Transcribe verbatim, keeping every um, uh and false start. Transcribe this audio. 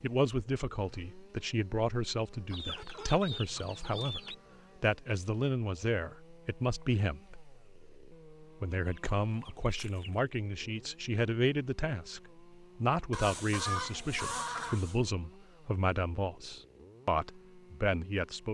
It was with difficulty that she had brought herself to do that, telling herself, however, that as the linen was there, it must be hemmed. When there had come a question of marking the sheets, she had evaded the task, not without raising suspicion in the bosom of Madame Voss. But Ben yet spoke.